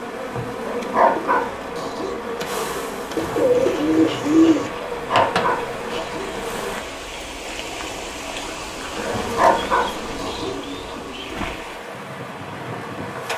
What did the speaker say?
(no speech)